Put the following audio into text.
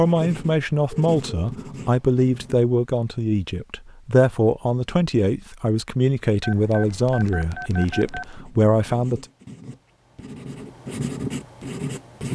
From my information off Malta, I believed they were gone to Egypt. Therefore, on the 28th, I was communicating with Alexandria in Egypt, where I found that